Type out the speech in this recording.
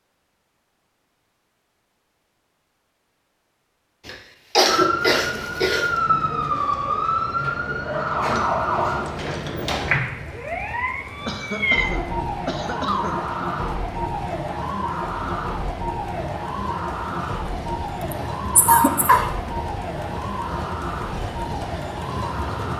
(no speech)